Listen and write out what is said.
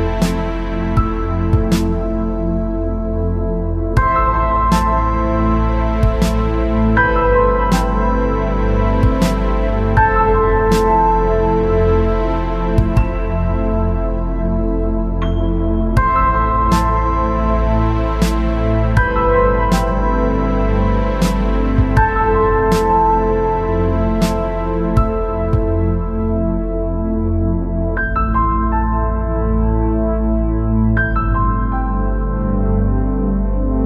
(no speech)